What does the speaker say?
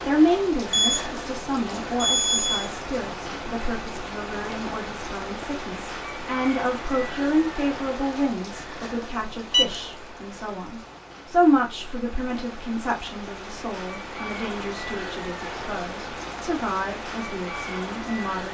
Their main business is to summon or exorcise spirits for the purpose of averting or dispelling sickness, and of procuring favorable winds, a good catch of fish, and so on. So much for the primitive conceptions of the soul, and the dangers to which it is exposed. Survive, as we have seen, in modern